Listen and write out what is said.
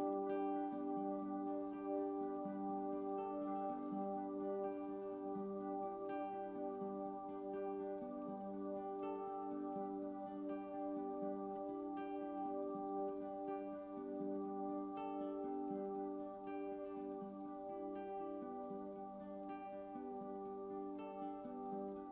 (no speech)